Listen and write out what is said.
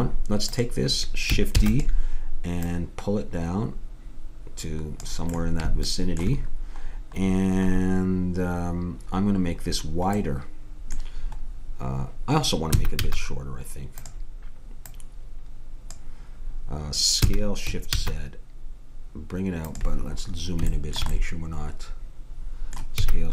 Let's take this, Shift D, and pull it down to somewhere in that vicinity. And I'm going to make this wider. I also want to make it a bit shorter, I think. Scale, Shift Z, bring it out, but let's zoom in a bit to make sure we're not. Scale,